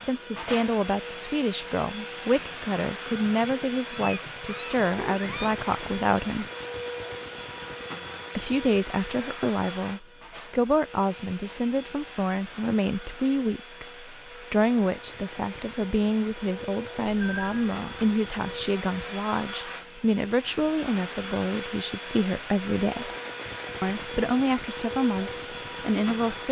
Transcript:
Since the scandal about the Swedish girl, Wick Cutter could never get his wife to stir out of Black Hawk without him. A few days after her arrival, Gilbert Osmond descended from Florence and remained 3 weeks, during which the fact of her being with his old friend Madame Mohl, in whose house she had gone to lodge, made it virtually inevitable that he should see her every day. But only after several months, an interval